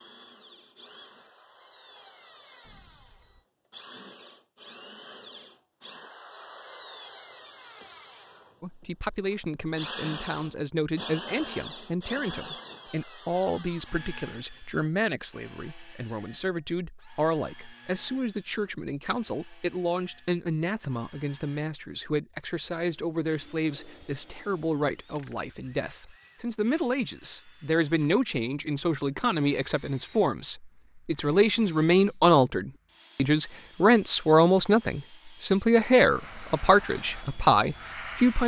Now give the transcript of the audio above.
The population commenced in towns as noted as Antium and Tarentum. In all these particulars, Germanic slavery and Roman servitude are alike. As soon as the church met in council, it launched an anathema against the masters who had exercised over their slaves this terrible right of life and death. Since the Middle Ages, there has been no change in social economy except in its forms. Its relations remain unaltered. Rents were almost nothing. Simply a hare, a partridge, a pie, few